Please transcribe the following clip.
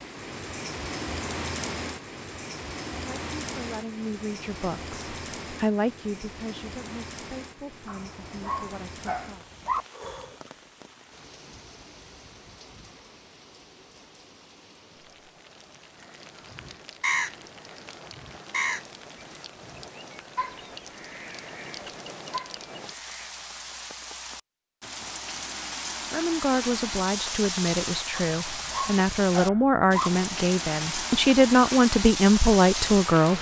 Thank you for letting me read your books. I like you because you don't make faithful friends of me for what I can't help. Ermengarde was obliged to admit it was true, and after a little more argument gave in. She did not want to be impolite to a girl